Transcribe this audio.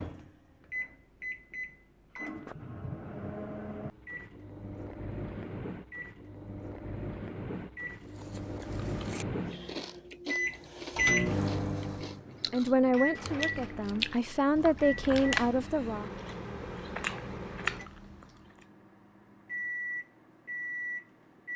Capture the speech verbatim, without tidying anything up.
And when I went to look at them, I found that they came out of the rock.